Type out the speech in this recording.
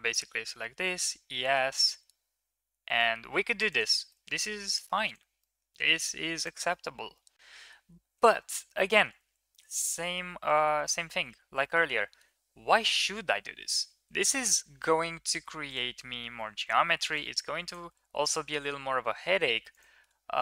basically select this, yes, and we could do this. This is fine. This is acceptable. But again, same thing like earlier. Why should I do this? This is going to create me more geometry. It's going to also be a little more of a headache.